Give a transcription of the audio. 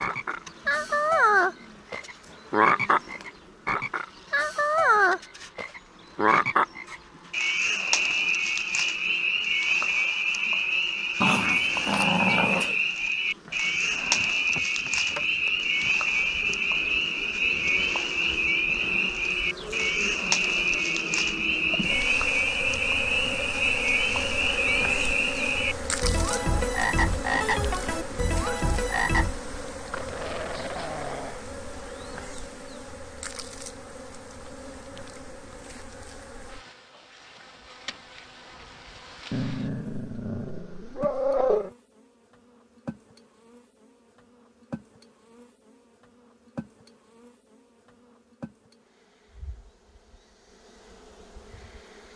(no speech)